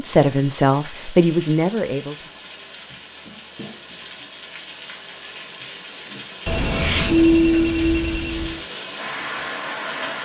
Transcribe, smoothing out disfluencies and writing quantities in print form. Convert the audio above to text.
said of himself that he was never able to